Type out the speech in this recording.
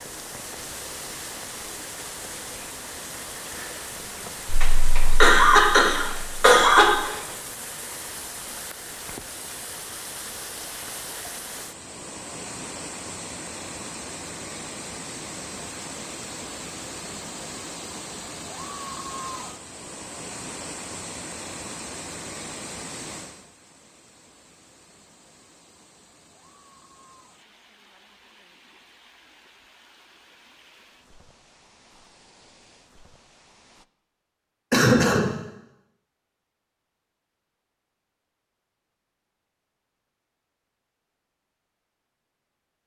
(no speech)